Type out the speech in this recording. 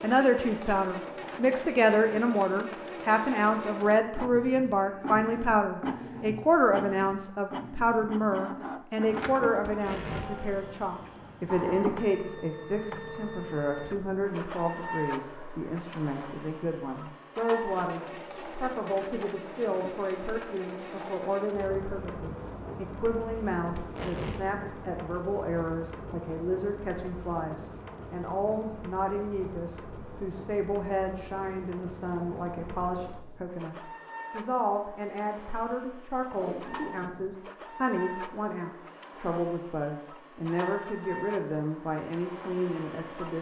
another tooth powder. Mix together in a mortar 1/2 ounce of red Peruvian bark finely powdered, 1/4 ounce of powdered myrrh, and 1/4 ounce of prepared chalk. If it indicates a fixed temperature of 212 degrees, the instrument is a good one. Rose water, preferable to the distilled for a perfume or for ordinary purposes. A quibbling mouth that snapped at verbal errors like a lizard catching flies. An old, nodding negress whose sable head shined in the sun like a polished coconut. Dissolve and add powdered charcoal 2 ounces, honey 1 ounce. Troubled with bugs, and never could get rid of them by any clean and expeditious